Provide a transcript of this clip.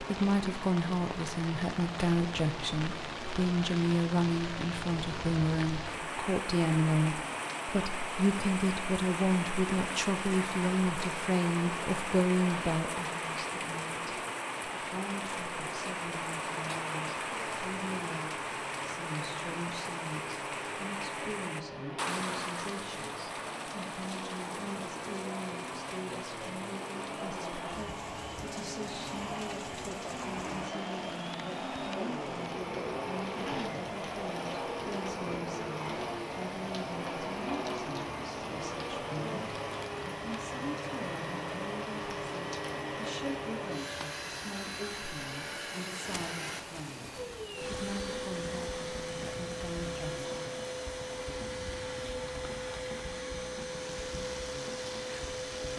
It might have gone heartless in had not Garrett Jackson, being Jamia running in front of Boomerang, caught the animal. But you can get what I want without trouble if you are not afraid of going about the house at night. Some strange sights and experiencing new sensations, and finding things still as familiar as it is so small that I can consider